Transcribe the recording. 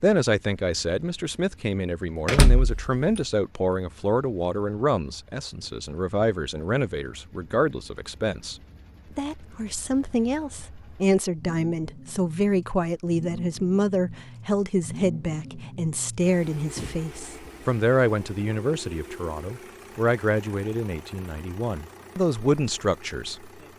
Then, as I think I said, Mr. Smith came in every morning and there was a tremendous outpouring of Florida water and rums, essences and revivers and renovators, regardless of expense. That or something else, answered Diamond, so very quietly that his mother held his head back and stared in his face. From there I went to the University of Toronto, where I graduated in 1891. Those wooden structures,